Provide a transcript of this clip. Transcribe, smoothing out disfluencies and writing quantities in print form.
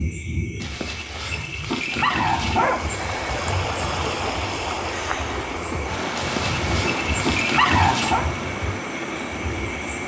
(no speech)